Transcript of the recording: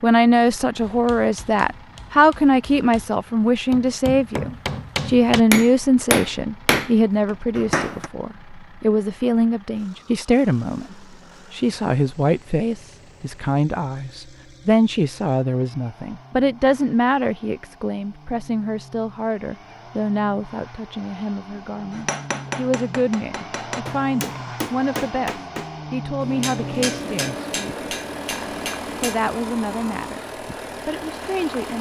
when I know such a horror as that? How can I keep myself from wishing to save you?" She had a new sensation. He had never produced it before. It was a feeling of danger. He stared a moment. She saw his white face, his kind eyes. Then she saw there was nothing. "But it doesn't matter," he exclaimed, pressing her still harder, though now without touching a hem of her garment. "He was a good man, a fine man, one of the best. He told me how the case stands." For that was another matter. But it was strangely